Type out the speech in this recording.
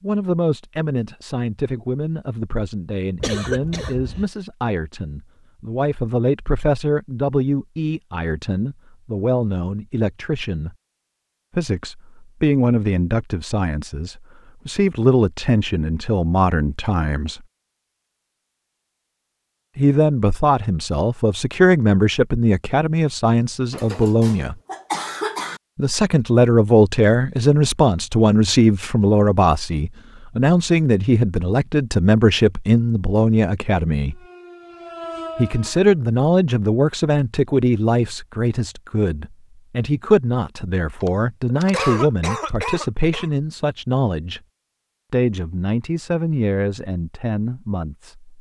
One of the most eminent scientific women of the present day in England is Mrs. Ayrton, the wife of the late Professor W.E. Ayrton, the well-known electrician. Physics, being one of the inductive sciences, received little attention until modern times. He then bethought himself of securing membership in the Academy of Sciences of Bologna. The second letter of Voltaire is in response to one received from Laura Bassi, announcing that he had been elected to membership in the Bologna Academy. He considered the knowledge of the works of antiquity life's greatest good, and he could not, therefore, deny to woman participation in such knowledge. Age of 97 years and 10 months.